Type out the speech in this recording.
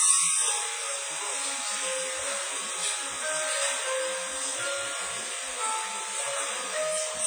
(no speech)